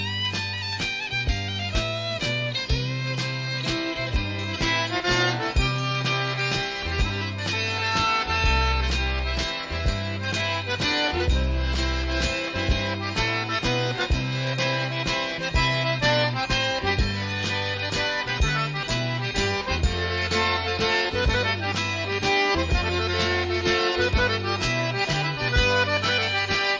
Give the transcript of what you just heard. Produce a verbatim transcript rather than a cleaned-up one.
(no speech)